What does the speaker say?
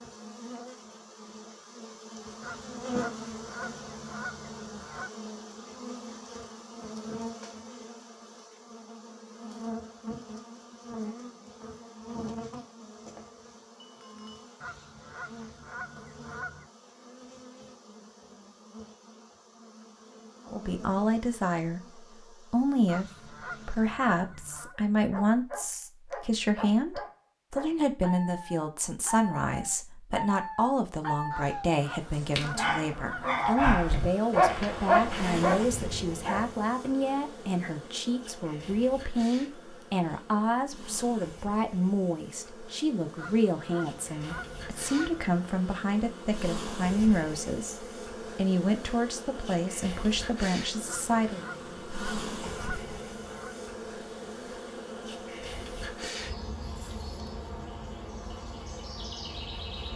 Will be all I desire, only if, perhaps, I might once kiss your hand? The loon had been in the field since sunrise, but not all of the long bright day had been given to labor. Eleanor's veil was put back, and I noticed that she was half laughing yet, and her cheeks were real pink, and her eyes were sort of bright and moist. She looked real handsome. It seemed to come from behind a thicket of climbing roses, and he went towards the place and pushed the branches aside.